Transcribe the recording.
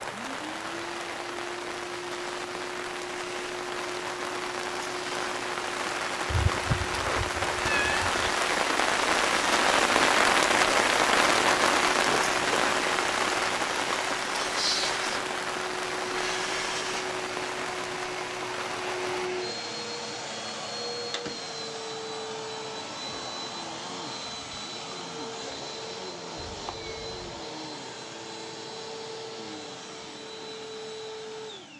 (no speech)